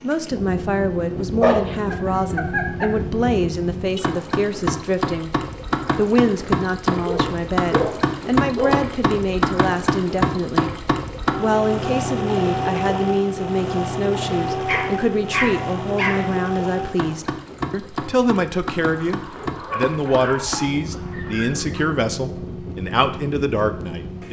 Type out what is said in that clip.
Most of my firewood was more than half rosin, and would blaze in the face of the fiercest drifting. The winds could not demolish my bed, and my bread could be made to last indefinitely, while in case of need I had the means of making snowshoes, and could retreat or hold my ground as I pleased. Tell them I took care of you. Then the waters seized the insecure vessel, and out into the dark night